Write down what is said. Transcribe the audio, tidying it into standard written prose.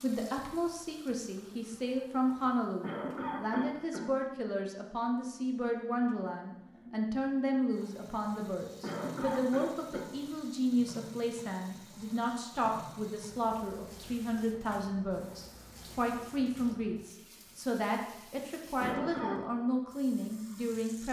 With the utmost secrecy, he sailed from Honolulu, landed his bird killers upon the seabird wonderland, and turned them loose upon the birds. But the work of the evil genius of Laysan did not stop with the slaughter of 300,000 birds, quite free from grease, so that it required little or no cleaning during